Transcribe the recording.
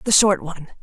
The short one.